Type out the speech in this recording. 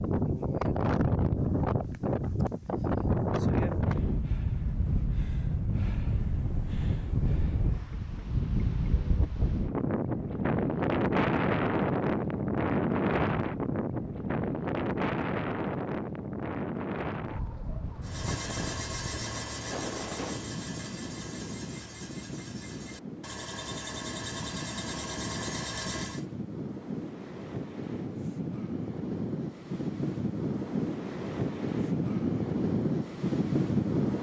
So yeah,